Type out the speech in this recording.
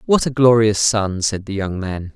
"What a glorious sun," said the young man.